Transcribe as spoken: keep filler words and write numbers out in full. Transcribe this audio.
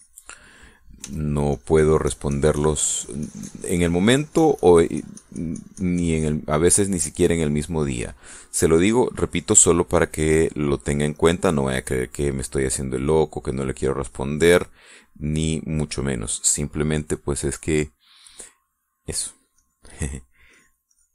no puedo responderlos en el momento o ni en el, a veces ni siquiera en el mismo día. Se lo digo, repito, solo para que lo tenga en cuenta. No vaya a creer que me estoy haciendo el loco, que no le quiero responder, ni mucho menos. Simplemente pues es que eso.